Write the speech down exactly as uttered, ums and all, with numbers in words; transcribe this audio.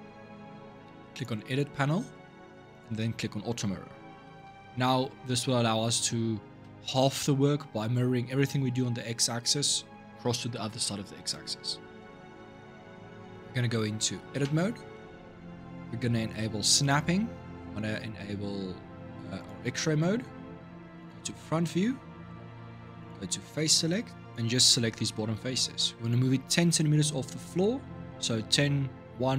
Click on Edit Panel, and then click on Auto Mirror. Now, this will allow us to half the work by mirroring everything we do on the X-axis across to the other side of the X-axis. We're going to go into Edit Mode. We're going to enable Snapping. I'm going to enable uh, X-ray mode. Go to Front View. Go to Face Select, and just select these bottom faces. We want to move it ten centimeters off the floor. So ten, one,